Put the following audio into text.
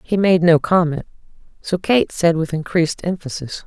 He made no comment, so Kate said with increased emphasis,